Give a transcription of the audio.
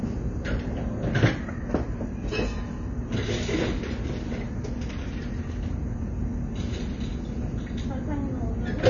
(no speech)